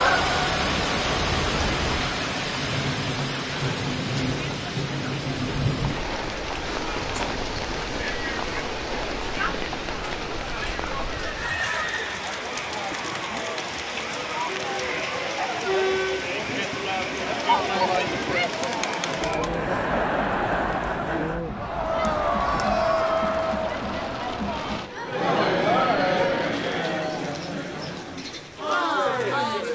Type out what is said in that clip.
(no speech)